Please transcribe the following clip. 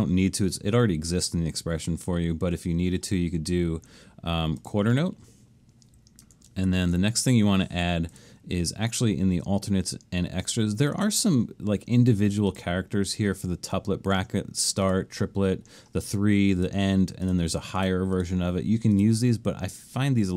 don't need to, it already exists in the expression for you, but if you needed to, you could do quarter note. And then the next thing you want to add is actually in the alternates and extras. There are some like individual characters here for the tuplet bracket, start, triplet, the 3, the end, and then there's a higher version of it. You can use these, but I find these a